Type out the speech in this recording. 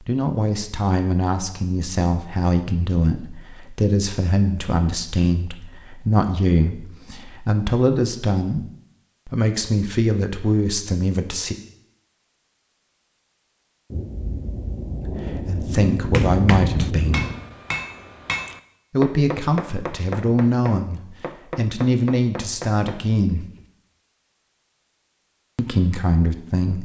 Do not waste time in asking yourself how he can do it. That is for him to understand, not you. Until it is done, it makes me feel it worse than ever to sit and think what I might have been. It would be a comfort to have it all known, and to never need to start again. Kind of thing.